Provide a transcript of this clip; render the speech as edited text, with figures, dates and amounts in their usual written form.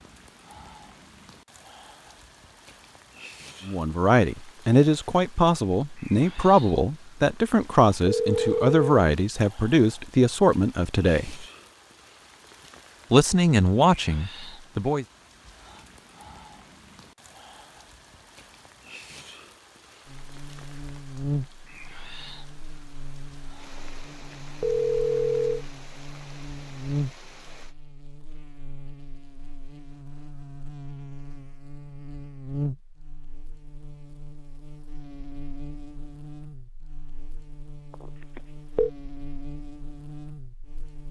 one variety, and it is quite possible, nay probable, that different crosses into other varieties have produced the assortment of today. Listening and watching, the boys